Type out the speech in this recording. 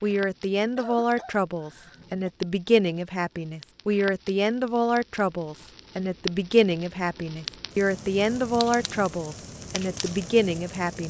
We are at the end of all our troubles and at the beginning of happiness. We are at the end of all our troubles and at the beginning of happiness. We are at the end of all our troubles and at the beginning of happiness.